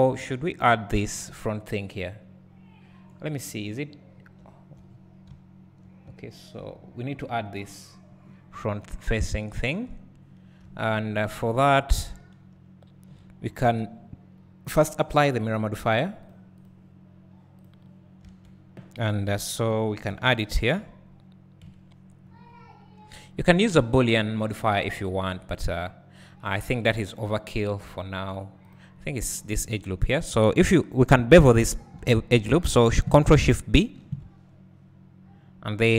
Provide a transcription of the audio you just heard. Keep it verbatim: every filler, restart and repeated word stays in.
Or should we add this front thing here? Let me see, is it okay? So we need to add this front facing thing, and uh, for that we can first apply the mirror modifier, and uh, so we can add it here. You can use a Boolean modifier if you want, but uh, I think that is overkill for now. I think it's this edge loop here. So if you, we can bevel this edge loop. So Control Shift B, and then